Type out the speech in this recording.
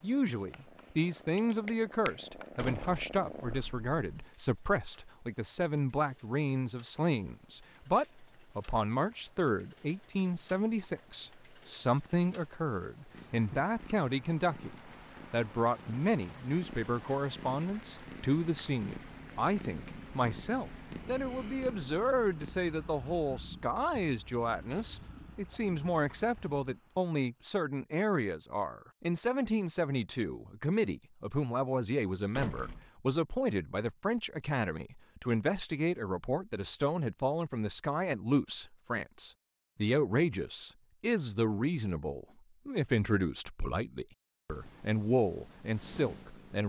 Usually, these things of the accursed have been hushed up or disregarded, suppressed like the 7 black rains of Slains. But upon March 3rd, 1876, something occurred in Bath County, Kentucky, that brought many newspaper correspondents to the scene. I think, myself, that it would be absurd to say that the whole sky is gelatinous. It seems more acceptable that only certain areas are. In 1772, a committee, of whom Lavoisier was a member, was appointed by the French Academy to investigate a report that a stone had fallen from the sky at Luce, France. The outrageous is the reasonable, if introduced politely. And wool, and silk, and